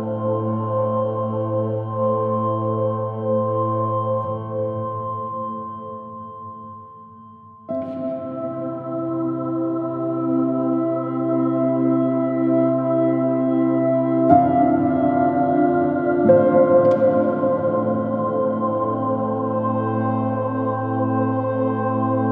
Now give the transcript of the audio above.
(no speech)